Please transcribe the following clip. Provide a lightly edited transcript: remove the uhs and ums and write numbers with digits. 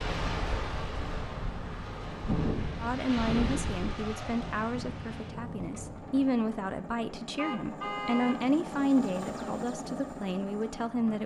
God and lying in his hand, he would spend hours of perfect happiness, even without a bite to cheer him. And on any fine day that called us to the plain, we would tell him that